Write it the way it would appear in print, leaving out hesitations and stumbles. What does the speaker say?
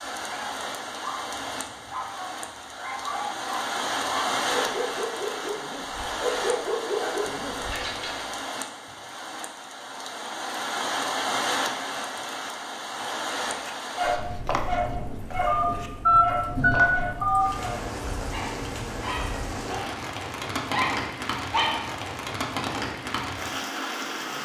(no speech)